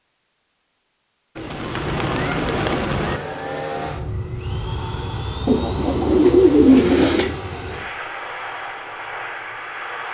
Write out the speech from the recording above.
(no speech)